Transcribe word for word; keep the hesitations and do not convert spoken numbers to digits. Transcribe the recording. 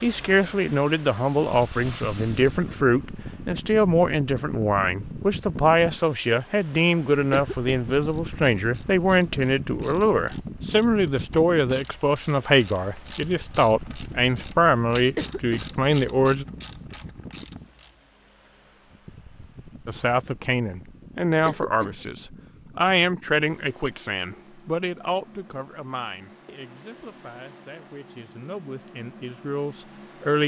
He scarcely noted the humble offerings of indifferent fruit, and still more indifferent wine, which the pious Sophia had deemed good enough for the invisible stranger they were intended to allure. Similarly, the story of the expulsion of Hagar, it is thought, aims primarily to explain the origin of south of Canaan. And now for armistice. I am treading a quicksand, but it ought to cover a mine. It exemplifies that which is the noblest in Israel's early